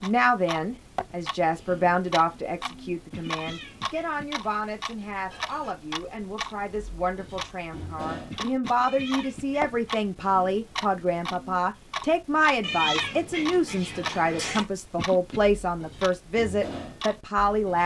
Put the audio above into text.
Now then, as Jasper bounded off to execute the command, get on your bonnets and hats, all of you, and we'll try this wonderful tram car. Him bother you to see everything, Polly, called Grandpapa. Take my advice. It's a nuisance to try to compass the whole place on the first visit. But Polly laughed.